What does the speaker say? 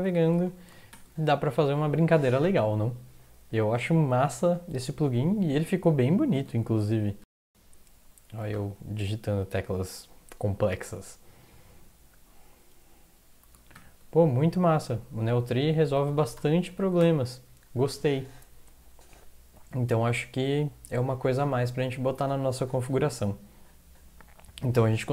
navegando, dá pra fazer uma brincadeira legal, não? Eu acho massa esse plugin e ele ficou bem bonito, inclusive. Olha eu digitando teclas complexas. Pô, muito massa. O Neotree resolve bastante problemas. Gostei. Então acho que é uma coisa a mais pra gente botar na nossa configuração. Então a gente